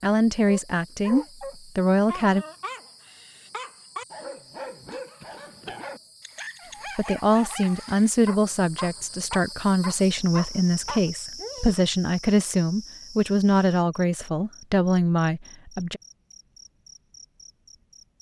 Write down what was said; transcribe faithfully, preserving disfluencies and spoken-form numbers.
Ellen Terry's acting, the Royal Academy. But they all seemed unsuitable subjects to start conversation with in this case, position I could assume, which was not at all graceful, doubling my object.